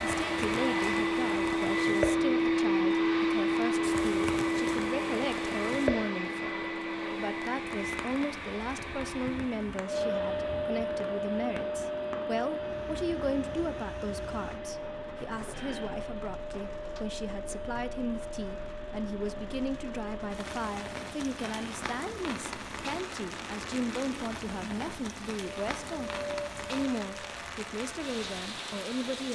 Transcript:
The lady had died while she was still a child at her first school. She could recollect her own mourning for it, but that was almost the last personal remembrance she had connected with the Merritts. "Well, what are you going to do about those cards?" he asked his wife abruptly when she had supplied him with tea and he was beginning to dry by the fire. "So you can understand, miss, can't you, as Jim don't want to have nothing to do with Weston anymore, with Mr. Rayburn or anybody